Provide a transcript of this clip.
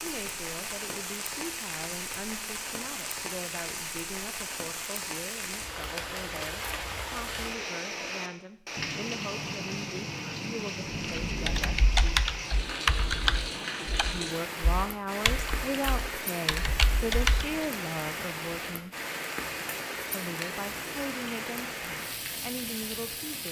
You may feel that it would be futile and unsystematic to go about digging up a forkful here and a shovelful there, tossing the earth at random, in the hope that in due time you will get the place dug up. You work long hours without pay for the sheer love of working. A little by coding against and even little pieces